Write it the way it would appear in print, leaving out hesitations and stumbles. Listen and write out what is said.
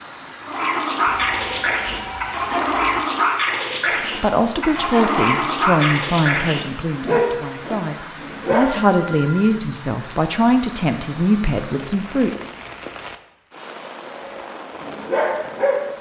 But Osterbridge Hawsey, throwing his fine coat and plumed hat to one side, light-heartedly amused himself by trying to tempt his new pet with some fruit.